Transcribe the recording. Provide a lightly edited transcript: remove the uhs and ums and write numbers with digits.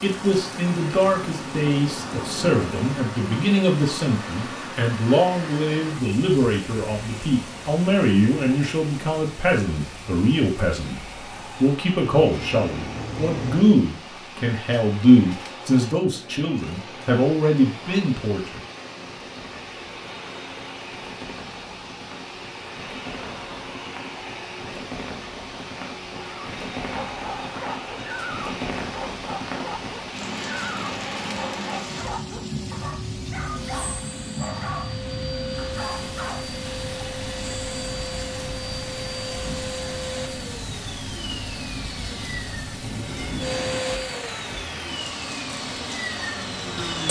It was in the darkest days of serfdom at the beginning of the century, and long live the liberator of the people. I'll marry you and you shall become a peasant, a real peasant. We'll keep a cult, shall we? What good can hell do, since those children have already been tortured?